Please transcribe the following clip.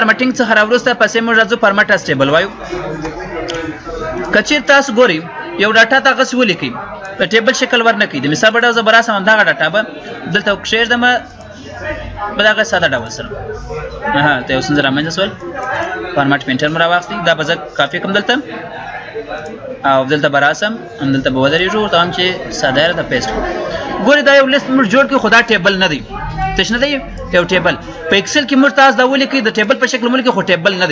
فارمټینګ څخه راوروسته پسې موږ راځو فارمټ اس ټیبل وایو. کچیر تاسو ګوري یو ډاټا تاسو ولیکئ په ټیبل شکل ورنکړئ د مثال په ډول زبر سم دا ډاټا به دلته کښېږدم په دغه ساده ډول سره ته یو څنګه رامنځته سول فارمټ پینټر مې راواخلئ دا به زه کافي کوم دلته او دلته به راسم همدلته به ودرېږو ورته هم چې ساده راته پیسټ کړو. ګورئ دا یو لیست موږ جوړ کړو خو دا ټیبل نه دی تش نه دی یو ټیبل په ایکسل کې موږ تاسو دا ولیکئ د ټیبل په شکل مو لیکئ خو ټیبل نه دی.